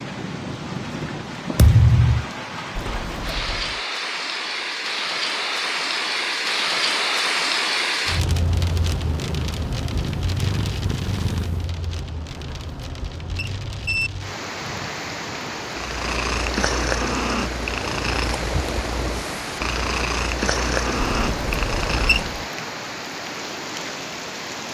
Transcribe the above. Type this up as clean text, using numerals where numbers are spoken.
(no speech)